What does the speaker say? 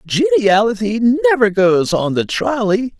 Geniality never goes on the trolley.